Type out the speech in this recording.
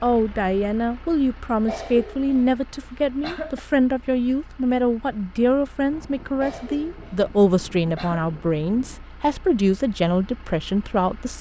Oh, Diana, will you promise faithfully never to forget me, the friend of your youth, no matter what dearer friends may caress thee? The overstrain upon our brains has produced a general depression throughout the